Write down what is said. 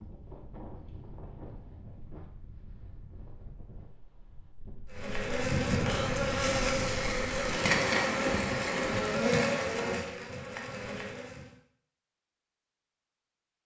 (no speech)